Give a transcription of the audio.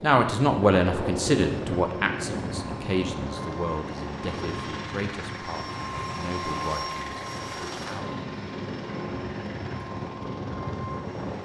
Now, it is not well enough considered to what accidents and occasions the world is indebted for the greatest part of noble writings.